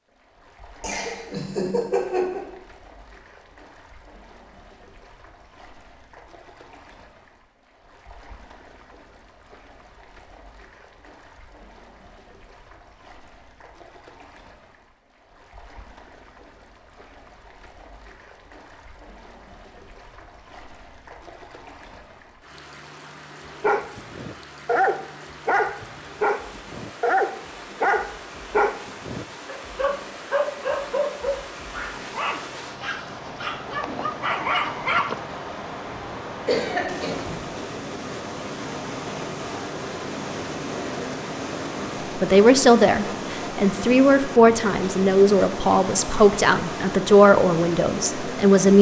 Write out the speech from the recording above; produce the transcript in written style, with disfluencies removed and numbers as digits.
But they were still there, and 3 or 4 times a nose or a paw was poked out at the door or windows, and was immediately